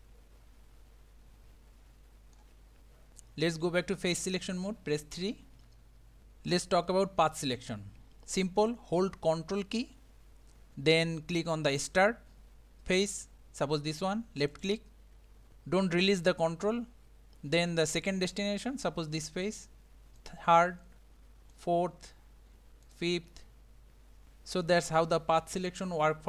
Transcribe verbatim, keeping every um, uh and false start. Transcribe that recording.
Let's go back to face selection mode, press three. Let's talk about path selection. Simple, hold control key, then click on the start face, suppose this one, left click, don't release the control, then the second destination, suppose this face, third, fourth, fifth. So that's how the path selection works.